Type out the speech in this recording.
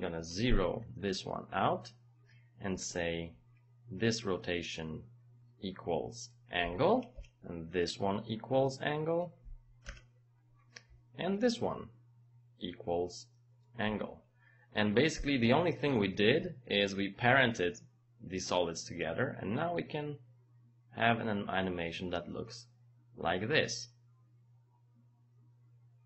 I'm gonna zero this one out and say this rotation equals angle, and this one equals angle, and this one equals angle. And basically the only thing we did is we parented the solids together, and now we can have an animation that looks like this.